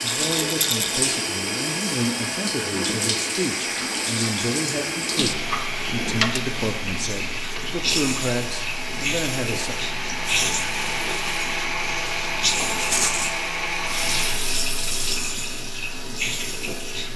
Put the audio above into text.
Very listening patiently and even attentively to his speech, and when Billy had to conclude, he turned to the corporal and said, "Look through him, Craggs. I'm going to have a second."